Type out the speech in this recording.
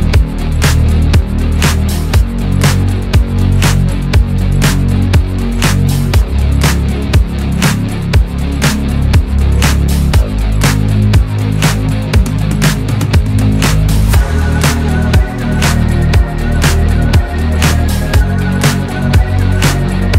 (no speech)